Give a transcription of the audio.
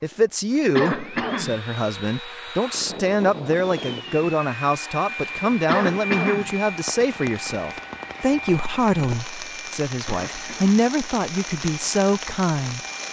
"If it's you," said her husband, "don't stand up there like a goat on a housetop, but come down and let me hear what you have to say for yourself." "Thank you heartily," said his wife. "I never thought you could be so kind."